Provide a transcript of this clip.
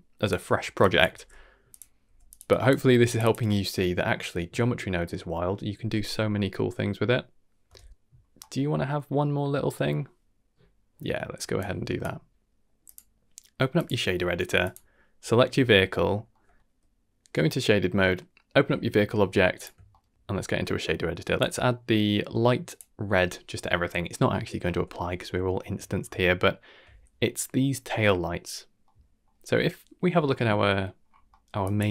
as a fresh project. But hopefully this is helping you see that actually Geometry Nodes is wild. You can do so many cool things with it. Do you want to have one more little thing? Yeah, let's go ahead and do that. Open up your shader editor, select your vehicle, go into shaded mode, open up your vehicle object, and let's get into a shader editor. Let's add the light red just to everything. It's not actually going to apply because we're all instanced here, but it's these tail lights. So if we have a look at our main